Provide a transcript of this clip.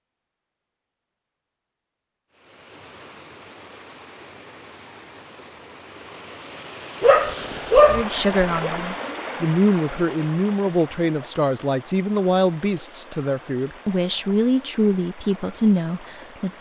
Poured sugar on them. The moon with her innumerable train of stars lights even the wild beasts to their food. I wish really truly people to know that